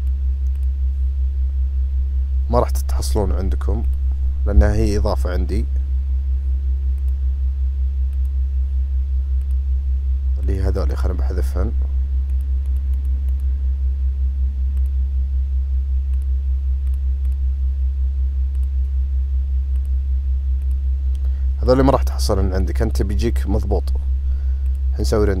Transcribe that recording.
ما راح تحصلون عندكم لأنها هي إضافة عندي، اللي هي هذولي خلينا بحذفهن. هذولي ما راح تحصلن عندك، انت بيجيك مضبوط. نسوي